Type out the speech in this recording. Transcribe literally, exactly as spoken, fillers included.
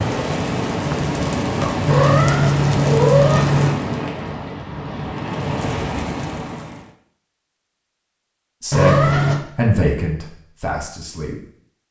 Sick and vacant, fast asleep.